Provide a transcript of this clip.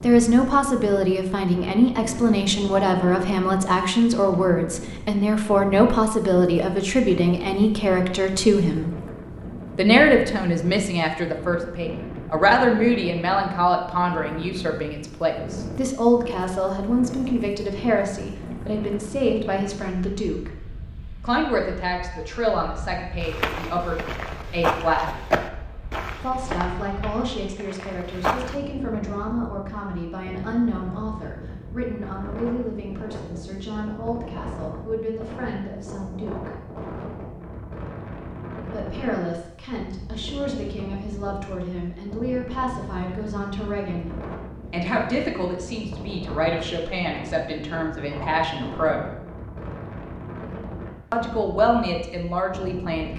There is no possibility of finding any explanation whatever of Hamlet's actions or words, and therefore no possibility of attributing any character to him. The narrative tone is missing after the first page, a rather moody and melancholic pondering usurping its place. This Oldcastle had once been convicted of heresy, but had been saved by his friend the Duke. Klindworth attacks the trill on the second page with the upper A flat. Falstaff, like all Shakespeare's characters, was taken from a drama or comedy by an unknown author, written on a really living person, Sir John Oldcastle, who had been the friend of some duke. But Perillus, Kent, assures the king of his love toward him, and Lear, pacified, goes on to Regan. And how difficult it seems to be to write of Chopin except in terms of impassioned prose. Logical, well-knit, and largely planned